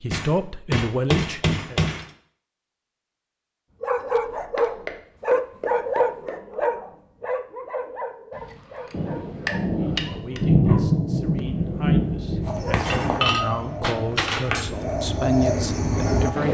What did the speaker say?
He stopped in the village. Awaiting his serene highness, a program now called Kurtzl. Spaniards, every